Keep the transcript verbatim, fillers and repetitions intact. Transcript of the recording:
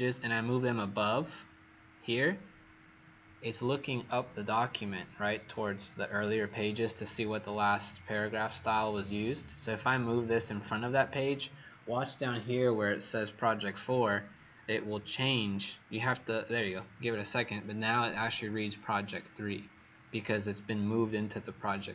and I move them above here, it's looking up the document, right, towards the earlier pages to see what the last paragraph style was used. So if I move this in front of that page, watch down here where it says project four, it will change. You have to, there you go, give it a second, but now it actually reads project three because it's been moved into the project